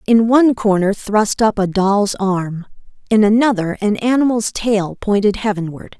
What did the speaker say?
In one corner thrust up a doll's arm. In another, an animal's tail pointed heavenward.